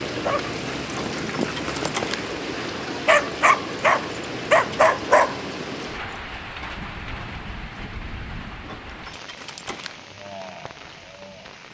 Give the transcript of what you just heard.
(no speech)